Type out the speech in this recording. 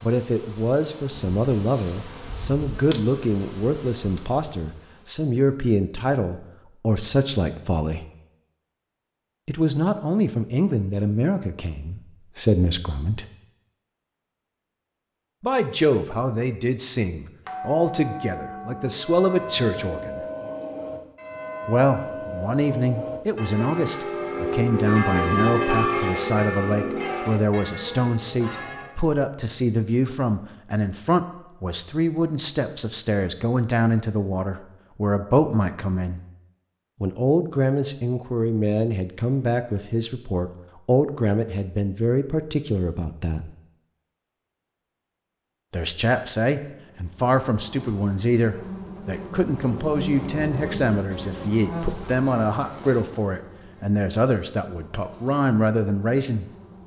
But if it was for some other lover, some good-looking, worthless impostor, some European title, or such-like folly. "It was not only from England that America came," said Miss Grammont. By Jove, how they did sing, all together, like the swell of a church organ. Well, one evening, it was in August, I came down by a narrow path to the side of a lake, where there was a stone seat put up to see the view from, and in front was 3 wooden steps of stairs going down into the water, where a boat might come in. When old Grammont's inquiry man had come back with his report, old Grammont had been very particular about that. "There's chaps, and far from stupid ones either, that couldn't compose you 10 hexameters if ye'd put them on a hot griddle for it, and there's others that would talk rhyme rather than raisin.